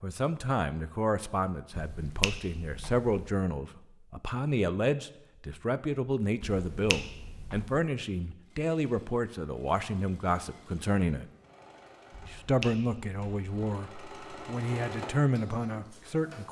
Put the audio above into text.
For some time, the correspondents had been posting in their several journals upon the alleged disreputable nature of the bill and furnishing daily reports of the Washington gossip concerning it. The stubborn look it always wore when he had determined upon a certain